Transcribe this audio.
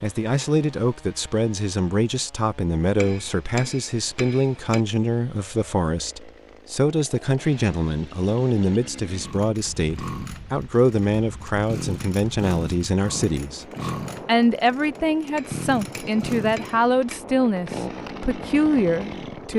as the isolated oak that spreads his umbrageous top in the meadow surpasses his spindling congener of the forest, so does the country gentleman, alone in the midst of his broad estate, outgrow the man of crowds and conventionalities in our cities. And everything had sunk into that hallowed stillness, peculiar